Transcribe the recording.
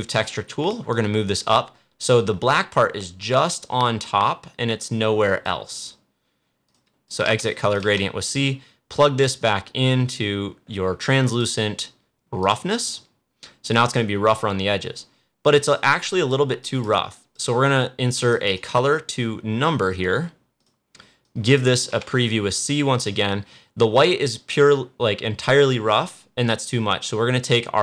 texture tool. We're going to move this up. So the black part is just on top and it's nowhere else. So exit color gradient with C. Plug this back into your translucent roughness. So now it's going to be rougher on the edges, but it's actually a little bit too rough. So we're going to insert a color to number here. Give this a preview with C once again. The white is pure, like entirely rough, and that's too much. So we're going to take our